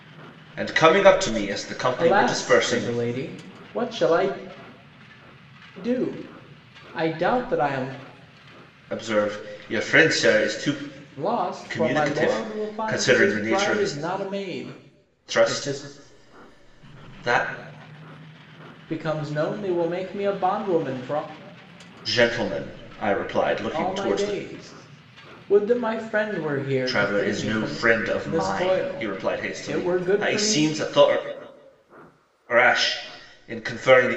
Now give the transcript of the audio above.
And coming up to me as the company were dispersing, said the lady, what shall I do? I doubt that I am... Observe, your friend, sir, is too lost, communicative, considering the nature of his not a maid. Trust. That becomes known, they will make me a bondwoman for all. Gentlemen, I replied, looking towards the... Would that my friend were here. Traveler is no friend of mine, he replied hastily. It were good for me. He seems a thought rash in conferring the